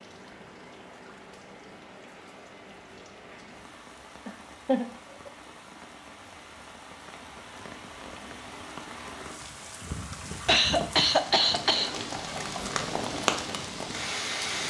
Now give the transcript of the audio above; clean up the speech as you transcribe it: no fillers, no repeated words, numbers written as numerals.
(no speech)